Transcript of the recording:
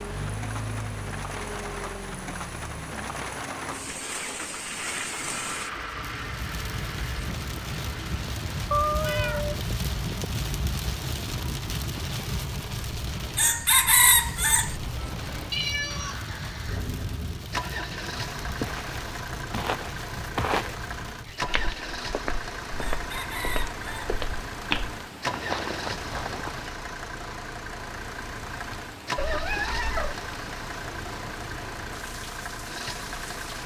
(no speech)